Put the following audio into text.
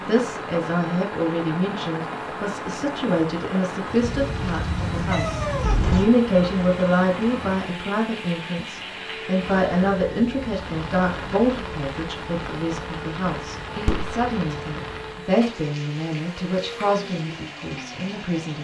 This, as I have already mentioned, was situated in a sequestered part of the house, communicating with the library by a private entrance and by another intricate and dark vaulted passage with the rest of the house. He suddenly thought, that being the manner to which Crosby would be forced in the present